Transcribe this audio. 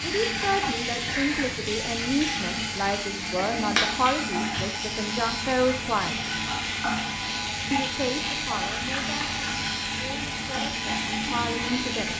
Today's study that simplicity and neatness lies elsewhere, not the quality, just the conjuncture required. In this case, the color more than a mere production entirely incidental.